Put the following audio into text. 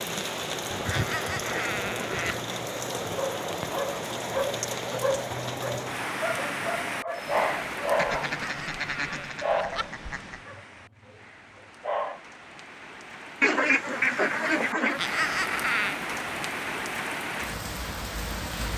(no speech)